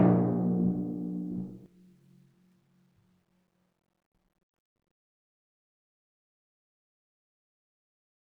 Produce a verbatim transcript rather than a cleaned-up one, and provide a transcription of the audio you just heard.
(no speech)